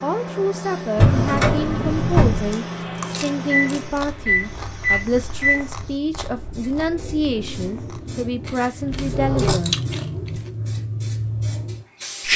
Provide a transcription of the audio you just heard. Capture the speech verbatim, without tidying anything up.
All through supper he had been composing, singing repartee, a blistering speech of denunciation to be presently delivered.